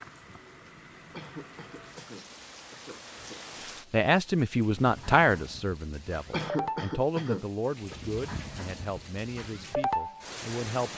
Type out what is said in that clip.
They asked him if he was not tired of serving the devil, and told him that the Lord was good and had helped many of his people, and would help